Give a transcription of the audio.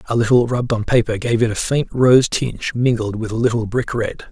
A little rubbed on paper gave it a faint rose tinge mingled with a little brick red.